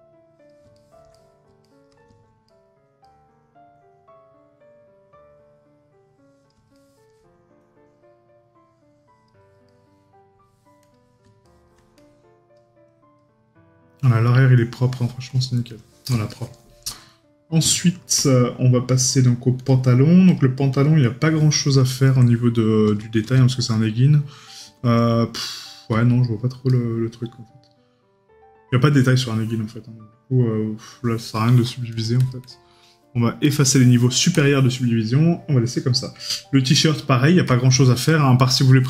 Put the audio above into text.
Voilà, l'arrière il est propre, hein, franchement c'est nickel. Voilà, propre. Ensuite, on va passer donc au pantalon. Donc le pantalon, il n'y a pas grand chose à faire au niveau du détail, hein, parce que c'est un legging. Ouais, non, je vois pas trop le truc en fait. Il n'y a pas de détail sur un legging en fait. Hein. Du coup, là, ça sert à rien de subdiviser en fait. On va effacer les niveaux supérieurs de subdivision. On va laisser comme ça. Le t-shirt, pareil, il n'y a pas grand chose à faire, hein, à part si vous voulez